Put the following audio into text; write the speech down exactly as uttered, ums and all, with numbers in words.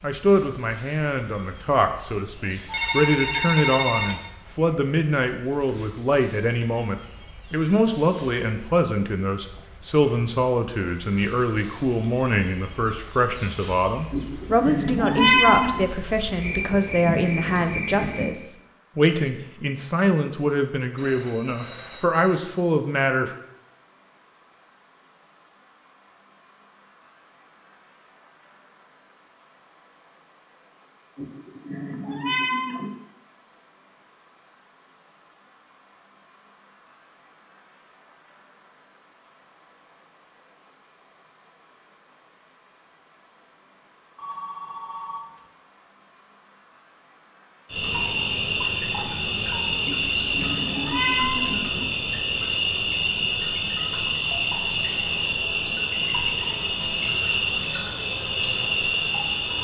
I stood with my hand on the cock, so to speak, ready to turn it on and flood the midnight world with light at any moment. It was most lovely and pleasant in those sylvan solitudes in the early cool morning in the first freshness of autumn. Robbers do not interrupt their profession because they are in the hands of justice. Waiting in silence would have been agreeable enough, for I was full of matter.